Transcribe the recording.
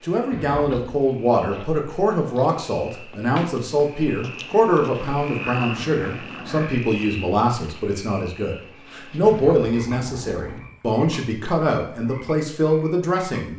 To every gallon of cold water, put a quart of rock salt, an ounce of saltpeter, quarter of a pound of brown sugar. Some people use molasses, but it's not as good. No boiling is necessary. Bones should be cut out and the place filled with a dressing.